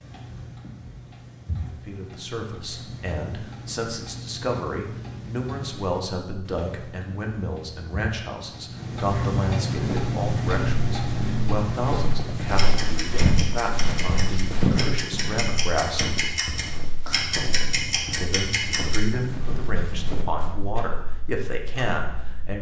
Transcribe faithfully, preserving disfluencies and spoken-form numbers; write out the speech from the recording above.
feet of the surface, and, since its discovery, numerous wells have been dug and windmills and ranch houses dot the landscape in all directions, while thousands of cattle feed and fatten on the nutritious gramma grass given freedom of the range to find water, if they can, and